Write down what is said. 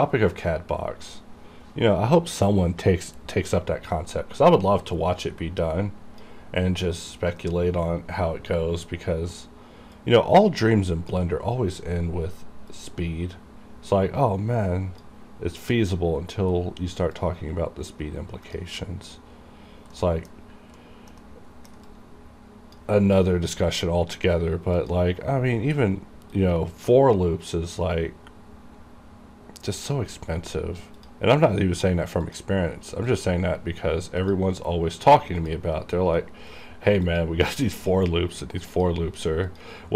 topic of CADBox, you know, I hope someone takes up that concept, because I would love to watch it be done and just speculate on how it goes, because, you know, all dreams in Blender always end with speed. It's like, oh man, it's feasible until you start talking about the speed implications. It's like another discussion altogether. But like, I mean, even, you know, for loops is like just so expensive. And I'm not even saying that from experience. I'm just saying that because everyone's always talking to me about it. They're like, hey man, we got these for loops, and these for loops are